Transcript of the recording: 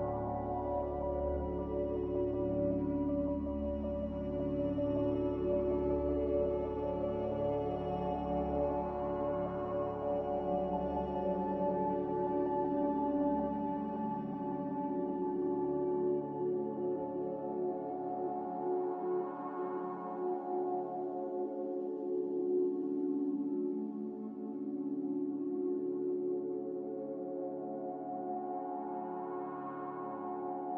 (no speech)